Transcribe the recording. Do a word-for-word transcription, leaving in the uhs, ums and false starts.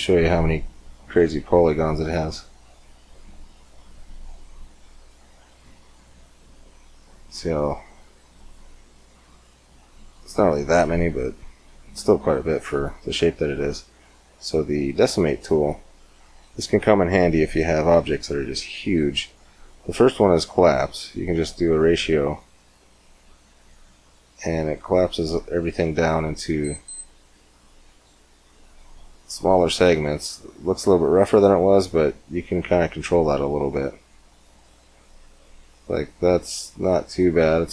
Show you how many crazy polygons it has. See how it's not really that many, but it's still quite a bit for the shape that it is. So the decimate tool, this can come in handy if you have objects that are just huge. The first one is collapse. You can just do a ratio and it collapses everything down into smaller segments. It looks a little bit rougher than it was, but you can kind of control that a little bit. Like, that's not too bad. It's